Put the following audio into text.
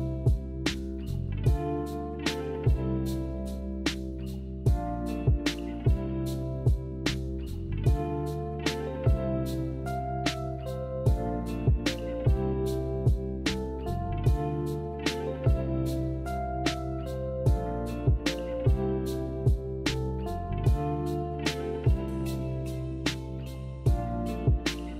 (no speech)